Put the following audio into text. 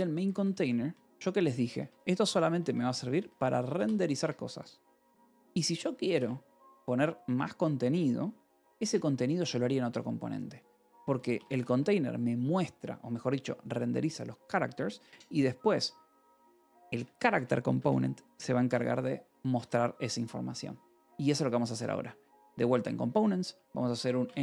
el main container, yo que les dije, esto solamente me va a servir para renderizar cosas. Y si yo quiero poner más contenido, ese contenido yo lo haría en otro componente. Porque el container me muestra, o mejor dicho, renderiza los characters y después el character component se va a encargar de mostrar esa información. Y eso es lo que vamos a hacer ahora. De vuelta en components, vamos a hacer un